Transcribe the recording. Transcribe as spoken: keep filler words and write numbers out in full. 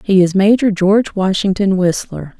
He is Major George Washington Whistler.